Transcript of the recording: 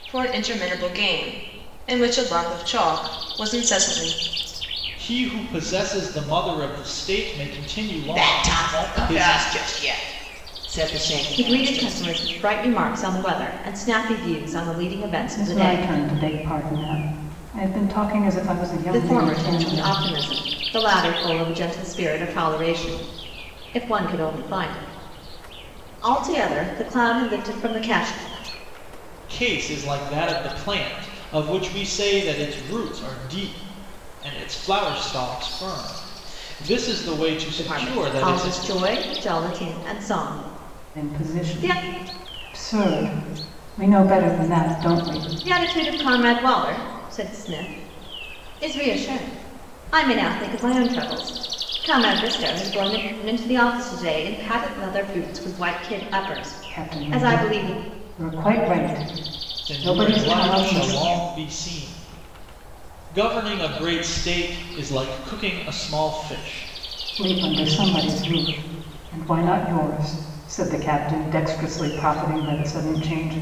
for an interminable game, in which a lump of chalk was incessantly. He who possesses the mother of the state may continue long. That time won't come fast just yet, said the Shanky. He greeted customers with bright remarks on the weather and snappy views on the leading events of the day. It's my turn to beg pardon, ma'am. I have been talking as if I was a young lady. The former tinged with optimism, the latter full of a gentle spirit of toleration, if one could only find it. Altogether, the cloud had lifted from the castle. Case is like that of the plant, of which we say that its roots are deep, and its flower stalks firm. This is the way to secure that all is joy, jollity, and song. And position. Yeah. Absurd. We know better than that, don't we? The attitude of Comrade Waller, said Smith, is reassuring. I may now think of my own troubles. Comrade Bristow has blown into the office today in patent leather boots with white kid uppers. Captain, as I believe you're quite right. Nobody's life shall long be seen. Governing a great state is like cooking a small fish. Sleep under somebody's roof, and why not yours? Said the captain, dexterously profiting by the sudden change